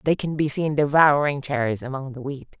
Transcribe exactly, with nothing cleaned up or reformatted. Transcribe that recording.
They can be seen devouring cherries among the wheat.